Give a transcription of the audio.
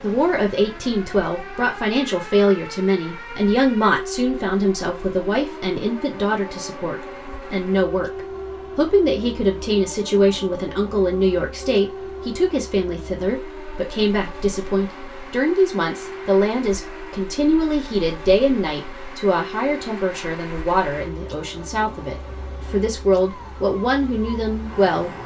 The War of 1812 brought financial failure to many, and young Mott soon found himself with a wife and infant daughter to support, and no work. Hoping that he could obtain a situation with an uncle in New York State, he took his family thither, but came back disappointed. During these months, the land is continually heated day and night to a higher temperature than the water in the ocean south of it. For this world, what one who knew them well